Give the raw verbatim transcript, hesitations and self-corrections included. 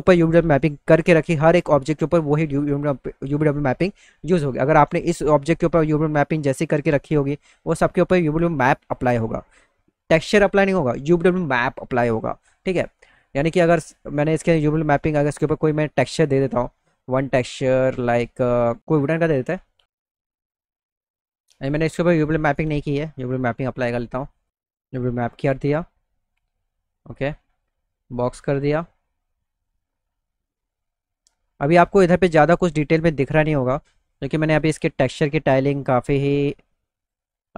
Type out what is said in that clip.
ऊपर UV mapping करके रखी, हर एक ऑब्जेक्ट के ऊपर वही यूवी मैपिंग यूज होगी। अगर आपने इस ऑब्जेक्ट के ऊपर यूवी मैपिंग जैसे करके रखी होगी वो सबके ऊपर यूवी मैप अप्लाई होगा, टेक्सचर अप्लाई नहीं होगा, यूवी मैप अप्लाई होगा, ठीक है। यानी कि अगर मैंने इसके यूवी मैपिंग अगर इसके ऊपर कोई मैं टेक्सचर दे देता हूँ, वन टेक्सचर लाइक कोई वुडन का दे देता है, मैंने इसके ऊपर यूवी मैपिंग नहीं की है, यूवी मैपिंग अप्लाई कर लेता हूँ, यूवी मैप कर दिया, ओके बॉक्स कर दिया। अभी आपको इधर पे ज़्यादा कुछ डिटेल में दिख रहा नहीं होगा क्योंकि मैंने अभी इसके टेक्सचर की टाइलिंग काफ़ी ही